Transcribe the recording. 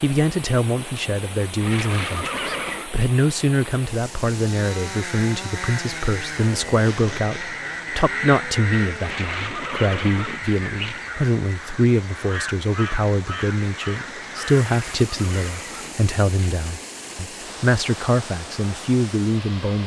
He began to tell Montfichet of their doings and adventures, but had no sooner come to that part of the narrative referring to the prince's purse than the squire broke out. "Talk not to me of that man," cried he, vehemently. Presently 3 of the foresters overpowered the good-natured, still half-tipsy miller, and held him down. Master Carfax and a few of the Lincoln bone